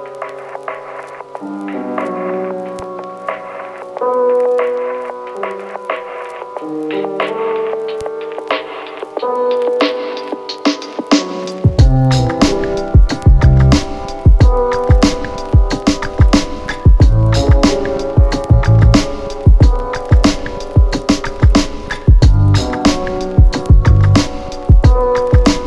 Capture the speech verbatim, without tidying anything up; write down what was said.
(no speech)